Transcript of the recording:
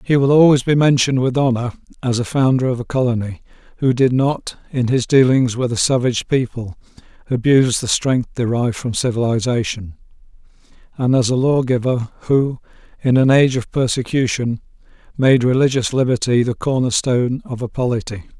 He will always be mentioned with honour as a founder of a colony who did not, in his dealings with a savage people, abuse the strength derived from civilization, and as a lawgiver who, in an age of persecution, made religious liberty the cornerstone of a polity.